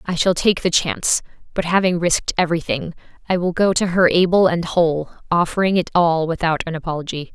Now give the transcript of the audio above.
I shall take the chance, but having risked everything, I will go to her able and whole, offering it all without an apology.